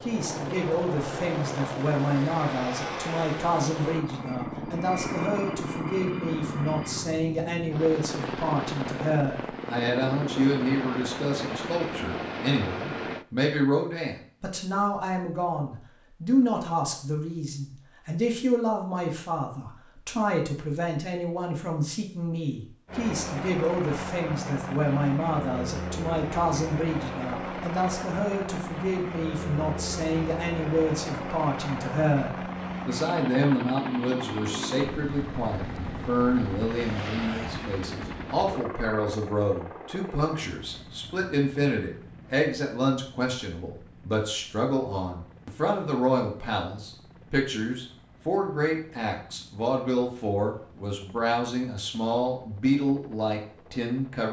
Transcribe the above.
Please give all the things that were my mother's to my cousin Brigida, and ask her to forgive me for not saying any words of parting to her. I had a hunch you and he were discussing sculpture. Anyway, maybe Rodin. But now I am gone. Do not ask the reason, and if you love my father, try to prevent anyone from seeking me. Please give all the things that were my mother's to my cousin Brigida, and ask her to forgive me for not saying any words of parting to her. Beside them, the mountain woods were sacredly quiet, fern and lily and green spaces. Awful perils of road. 2 punctures. Split infinitive. Eggs at lunch questionable. But struggle on. In front of the royal palace, pictures, 4 great acts, vaudeville 4, was browsing a small, beetle-like tin-covered